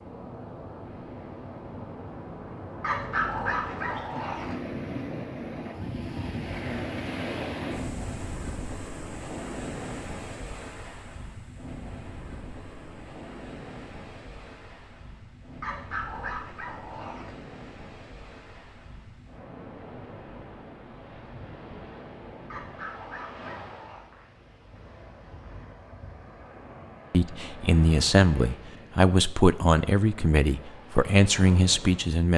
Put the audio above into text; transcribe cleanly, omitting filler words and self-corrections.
In the assembly, I was put on every committee for answering his speeches and